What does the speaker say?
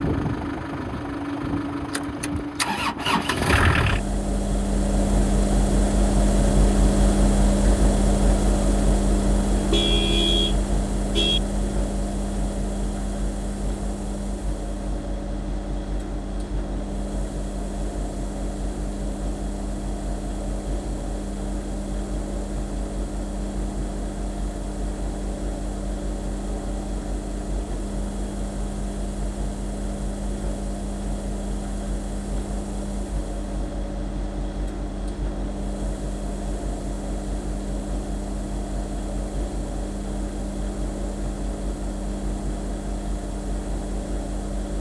(no speech)